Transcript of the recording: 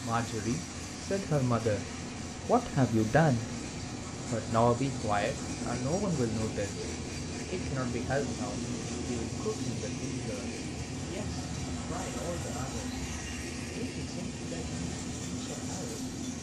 "Marjorie," said her mother, "what have you done? But now be quiet, and no one will notice. It cannot be helped now. You will cook in the future." "Yes," cried all the others. "It is simply that we shall have it."